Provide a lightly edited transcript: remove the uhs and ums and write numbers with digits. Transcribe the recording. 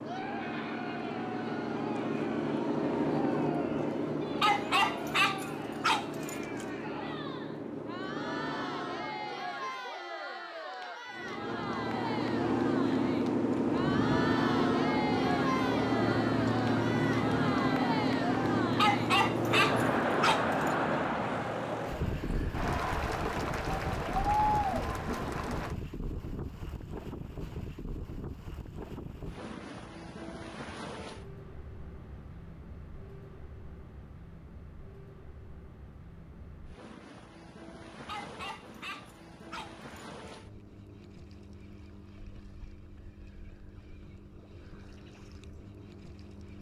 (no speech)